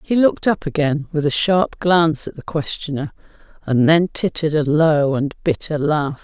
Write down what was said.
He looked up again with a sharp glance at the questioner, and then tittered a low and bitter laugh.